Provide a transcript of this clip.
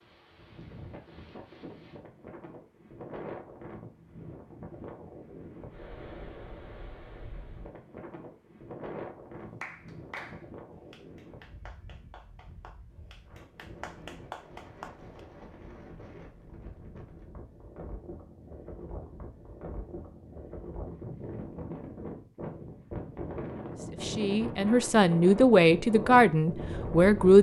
If she and her son knew the way to the garden where grew